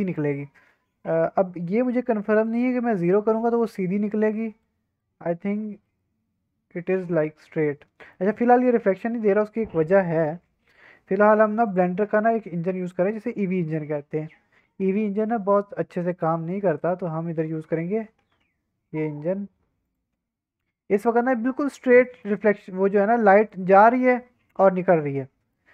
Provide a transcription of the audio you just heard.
निकलेगी। अब ये मुझे कंफर्म नहीं है कि मैं 0 करूँगा तो वो सीधी निकलेगी। I think it is like straight. अच्छा, फ़िलहाल ये रिफ्लेक्शन नहीं दे रहा, उसकी एक वजह है। फ़िलहाल हम ना ब्लेंडर का ना एक इंजन यूज़ करें जिसे ईवी इंजन कहते हैं। ईवी इंजन ना बहुत अच्छे से काम नहीं करता, तो हम इधर यूज़ करेंगे ये इंजन। इस वक्त ना बिल्कुल स्ट्रेट रिफ्लेक्शन, वो जो है ना लाइट जा रही है और निकल रही है।